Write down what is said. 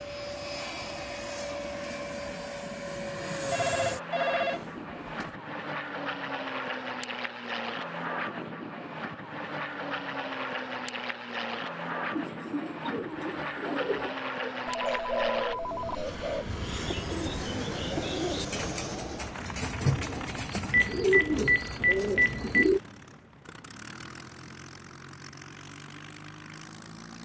(no speech)